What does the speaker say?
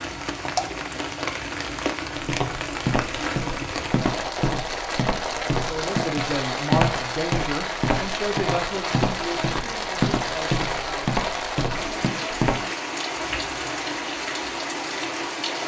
So this is a Mark Danger. Constructed by Coach Steve Wilkinson and this has been